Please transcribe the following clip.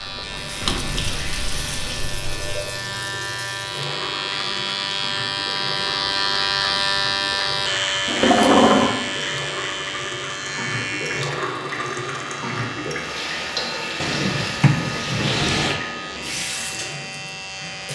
(no speech)